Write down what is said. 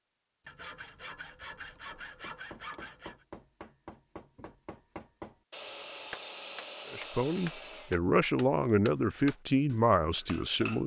Pony, and rush along another 15 miles to a similar